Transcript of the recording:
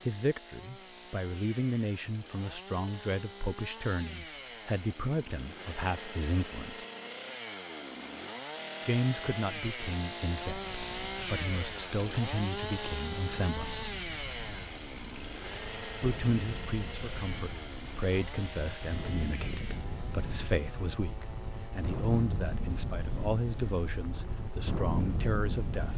His victory, by relieving the nation from the strong dread of Popish tyranny, had deprived him of half his influence. James could not be king in effect, but he must still continue to be king in semblance. Who turned his priests for comfort, prayed, confessed, and communicated, but his faith was weak, and he owned that, in spite of all his devotions, the strong terrors of death